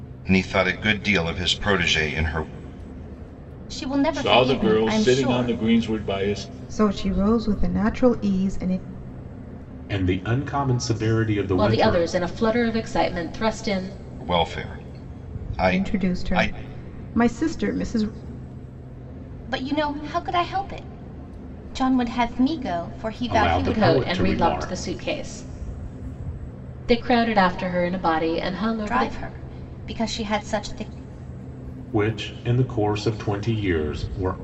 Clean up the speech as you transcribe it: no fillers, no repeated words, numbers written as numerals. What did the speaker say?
and he thought a good deal of his protege in her. She will never saw the girl sitting on the greensward by us. So she rose with a natural ease and the uncommon severity of the winter. While the others, in a flutter of excitement, thrust in welfare. I introduced her. My sister, Mrs. But you know, how could I help it? John would have me go, for he vowed he would go, and relocked the suitcase. They crowded after her in a body and hung over her, because she had such thick... Which, in the course of 20 years, were